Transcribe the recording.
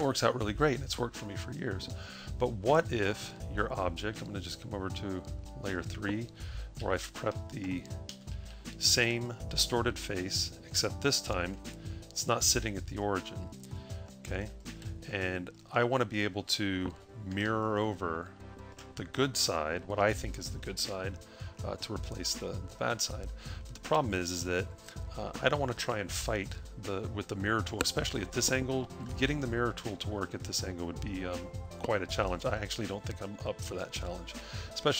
works out really great, and it's worked for me for years. But what if your object, I'm going to just come over to layer 3, where I've prepped the same distorted face, except this time it's not sitting at the origin, okay? And I want to be able to mirror over the good side, what I think is the good side, to replace the bad side. But the problem is that I don't want to try and fight with the mirror tool, especially at this angle. Getting the mirror tool to work at this angle would be quite a challenge. I actually don't think I'm up for that challenge, especially